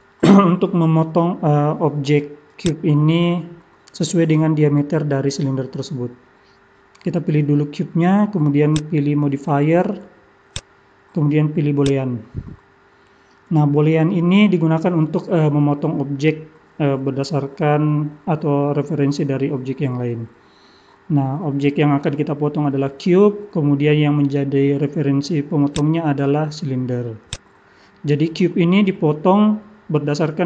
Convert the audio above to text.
Untuk memotong objek cube ini sesuai dengan diameter dari silinder tersebut. Kita pilih dulu cube-nya, kemudian pilih modifier, kemudian pilih boolean. Nah, boolean ini digunakan untuk memotong objek berdasarkan atau referensi dari objek yang lain. Nah, objek yang akan kita potong adalah cube, kemudian yang menjadi referensi pemotongnya adalah silinder. Jadi cube ini dipotong berdasarkan